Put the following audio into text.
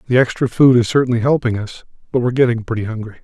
The extra food is certainly helping us, but we're getting pretty hungry.